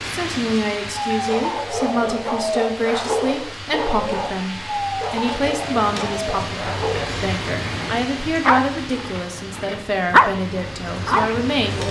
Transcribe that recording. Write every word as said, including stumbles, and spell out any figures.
Certainly, I excuse you, said Monte Cristo graciously, and pocket them. And he placed the bonds in his pocket. Banker, I have appeared rather ridiculous since that affair of Benedetto, so I remain